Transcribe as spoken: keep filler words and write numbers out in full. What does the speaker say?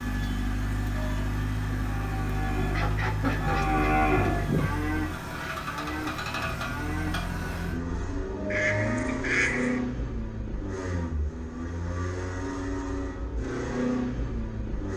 (no speech)